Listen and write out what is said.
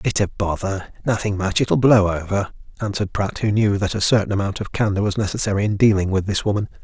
"It's a bother. Nothing much. It'll blow over," answered Pratt, who knew that a certain amount of candour was necessary in dealing with this woman.